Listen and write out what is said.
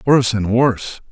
Worse and worse.